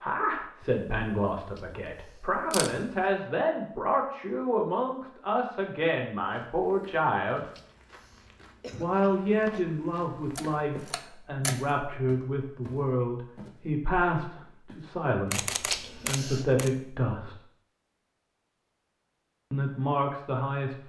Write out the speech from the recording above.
"Ha!" said Pangloss to Paquette. "Providence has then brought you amongst us again, my poor child." While yet in love with life and raptured with the world, he passed to silence and pathetic dust. That marks the highest